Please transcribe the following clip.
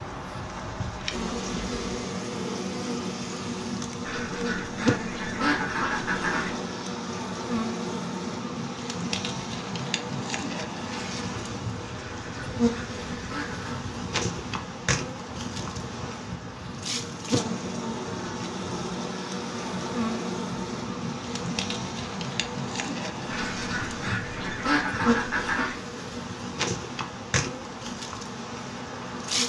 (no speech)